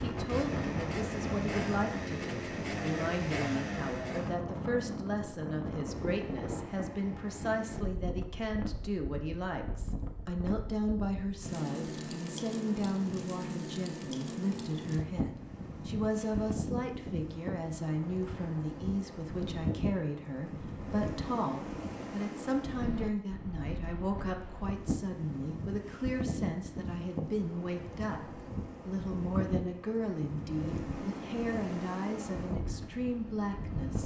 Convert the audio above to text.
He told me that this is what he would like to do, reminding me, however, that the first lesson of his greatness has been precisely that he can't do what he likes. I knelt down by her side and, setting down the water gently, lifted her head. She was of a slight figure, as I knew from the ease with which I carried her, but tall. But at some time during that night I woke up quite suddenly with a clear sense that I had been waked up. Little more than a girl indeed, with hair and eyes of an extreme blackness,